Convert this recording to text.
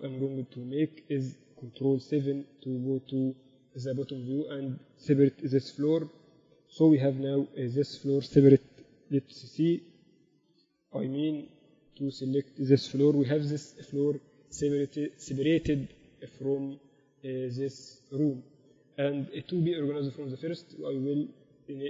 I'm going to make is Control 7 to go to the bottom view and separate this floor. So we have now this floor separate. Let's see, to select this floor, we have this floor separated from this room. And to be organized from the first, I will